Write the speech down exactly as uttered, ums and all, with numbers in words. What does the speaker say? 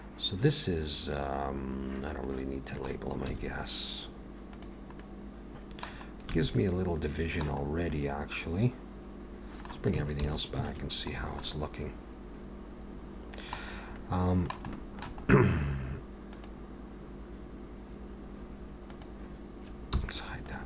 So this is, um, I don't really need to label them, I guess. Gives me a little division already, actually. Let's bring everything else back and see how it's looking. Um,